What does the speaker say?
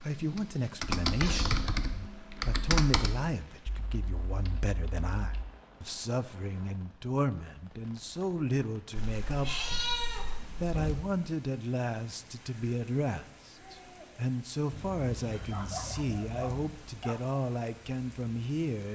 But if you want an explanation, Platon Nikolaevich could give you one better than I. Suffering and torment, and so little to make up for, that I wanted at last to be at rest. And so far as I can see, I hope to get all I can from here